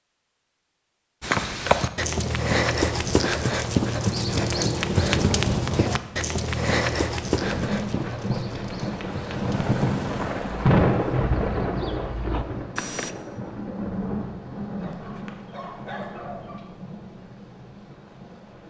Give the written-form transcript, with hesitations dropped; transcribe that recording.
(no speech)